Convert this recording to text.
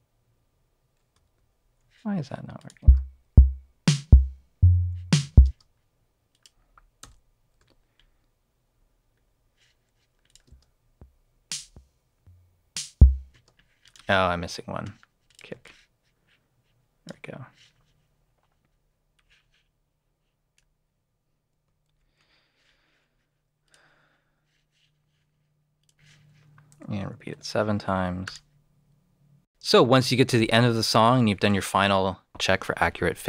Why is that not working? Oh, I'm missing one kick. There we go. And repeat it 7 times. So once you get to the end of the song and you've done your final check for accurate